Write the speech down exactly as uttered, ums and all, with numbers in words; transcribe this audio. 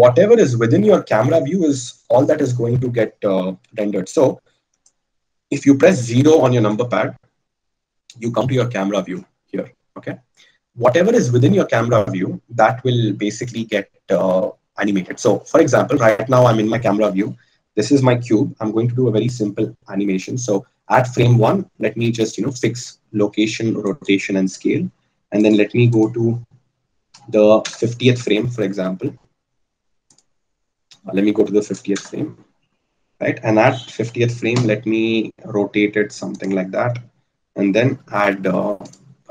whatever is within your camera view is all that is going to get uh, rendered. So if you press zero on your number pad, you come to your camera view here. Okay. Whatever is within your camera view, that will basically get uh, animated. So for example, right now I'm in my camera view. This is my cube. I'm going to do a very simple animation. So at frame one, let me just, you know, fix location, rotation, and scale. And then let me go to the fiftieth frame, for example. Uh, let me go to the fiftieth frame, right? And at fiftieth frame, let me rotate it something like that. And then add uh,